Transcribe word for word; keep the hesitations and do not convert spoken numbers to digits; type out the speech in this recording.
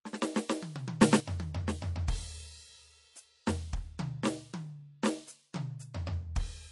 (no speech)